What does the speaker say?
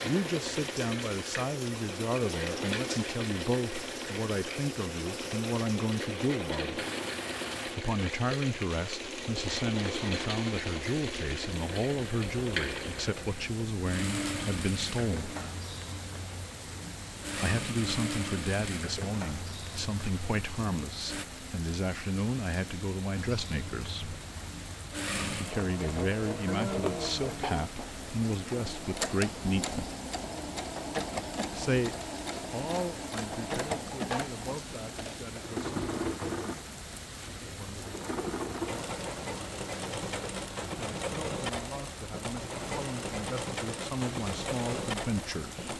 You just sit down by the side of your daughter there and let me tell you both what I think of you and what I'm going to do about it. Upon retiring to rest, Mrs. Samuelson found that her jewel case and the whole of her jewelry, except what she was wearing, had been stolen. I had to do something for Daddy this morning, something quite harmless, and this afternoon I had to go to my dressmaker's. He carried a very immaculate silk hat and was dressed with great neatness. Say, all I'm prepared to admit about that is that it was to have Mr. Collins investigate some of my small adventures.